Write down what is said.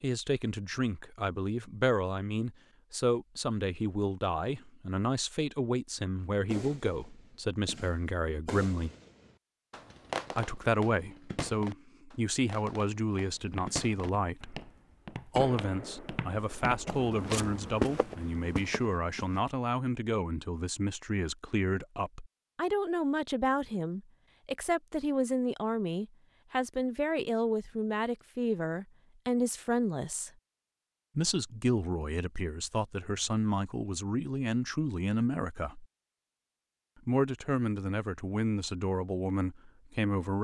He has taken to drink, I believe. Beryl, I mean. So someday he will die, and a nice fate awaits him where he will go, said Miss Berengaria grimly. I took that away, so you see how it was Julius did not see the light. All events, I have a fast hold of Bernard's double, and you may be sure I shall not allow him to go until this mystery is cleared up. I don't know much about him, except that he was in the army, has been very ill with rheumatic fever, and is friendless. Mrs. Gilroy, it appears, thought that her son Michael was really and truly in America. More determined than ever to win this adorable woman, came over